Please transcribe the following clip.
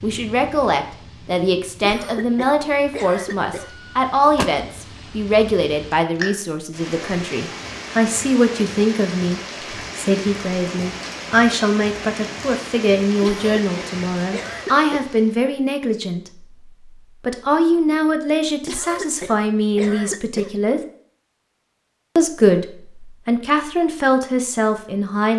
we should recollect that the extent of the military force must, at all events, be regulated by the resources of the country. I see what you think of me, said he gravely. I shall make but a poor figure in your journal tomorrow. I have been very negligent. But are you now at leisure to satisfy me in these particulars? It was good, and Catherine felt herself in high